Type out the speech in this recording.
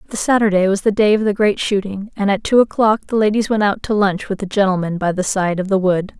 The Saturday was the day of the great shooting, and at 2 o'clock the ladies went out to lunch with the gentlemen by the side of the wood.